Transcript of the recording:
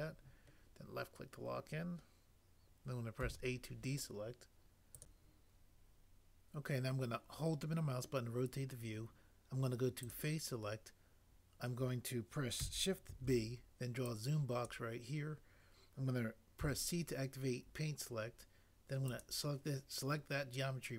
that. Then left click to lock in. Then I'm going to press A to deselect. Okay, now I'm going to hold the middle mouse button to rotate the view. I'm going to go to Phase Select. I'm going to press Shift B, then draw a zoom box right here. I'm going to press C to activate Paint Select. Then I'm going to select that geometry